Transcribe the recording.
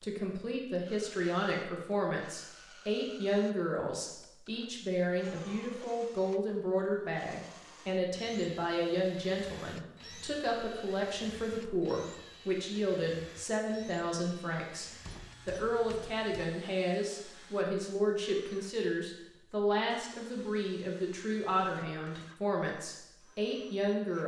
To complete the histrionic performance, 8 young girls, each bearing a beautiful gold-embroidered bag and attended by a young gentleman, took up a collection for the poor, which yielded 7,000 francs. The Earl of Cadogan has, what his lordship considers, the last of the breed of the true otterhound performance, 8 young girls.